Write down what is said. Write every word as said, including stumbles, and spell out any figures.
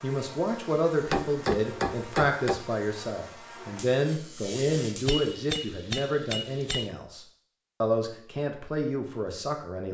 You must watch what other people did and practice by yourself, and then go in and do it as if you had never done anything else. Fellows can't play you for a sucker any